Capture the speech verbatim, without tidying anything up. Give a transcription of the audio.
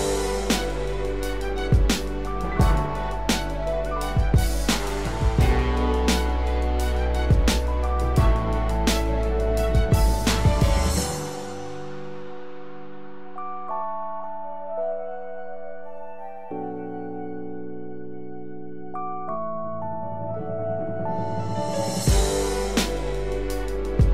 (no speech)